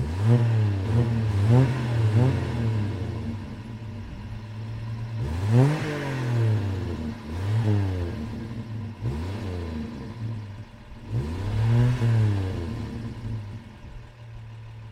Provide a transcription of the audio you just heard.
(no speech)